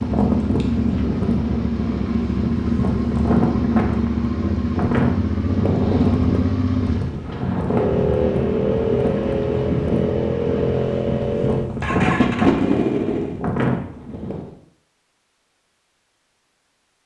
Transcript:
(no speech)